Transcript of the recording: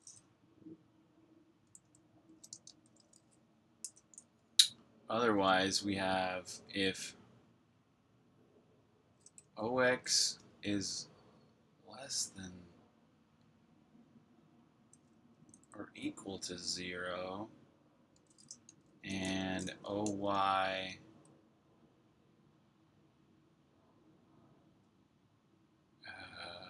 Otherwise, we have if OX is less than or equal to 0 and OY